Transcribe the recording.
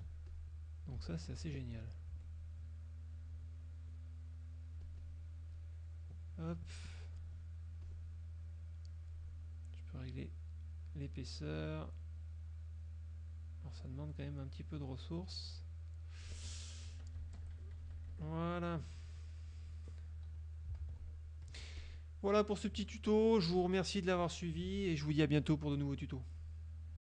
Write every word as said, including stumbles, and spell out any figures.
Donc ça c'est assez génial. Hop. Je peux régler l'épaisseur. Alors ça demande quand même un petit peu de ressources. Voilà. Voilà pour ce petit tuto. Je vous remercie de l'avoir suivi et je vous dis à bientôt pour de nouveaux tutos.